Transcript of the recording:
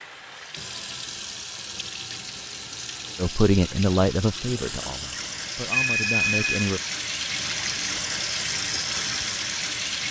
So putting it in the light of a favor to Alma, but Alma did not make any